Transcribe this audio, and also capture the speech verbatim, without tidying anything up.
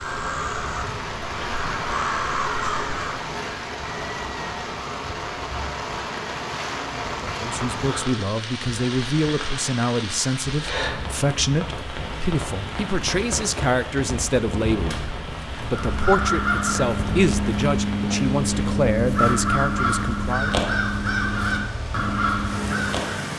Those whose books we love because they reveal a personality sensitive, affectionate, pitiful. He portrays his characters instead of labeling. But the portrait itself is the judgment, which he once declared that his character was comprised of.